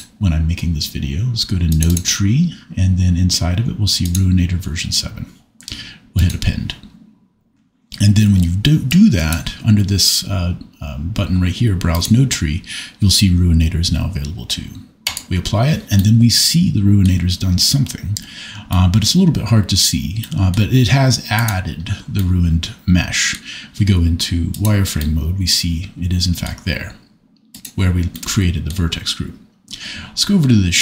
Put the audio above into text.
when I'm making this video. Let's go to Node Tree, and then inside of it, we'll see Ruinator version 7. We'll hit Append. And then when you do that, under this button right here, Browse Node Tree, you'll see Ruinator is now available too. We apply it, and then we see the Ruinator's done something, but it's a little bit hard to see, but it has added the ruined mesh. If we go into wireframe mode, we see it is in fact there, where we created the vertex group. Let's go over to the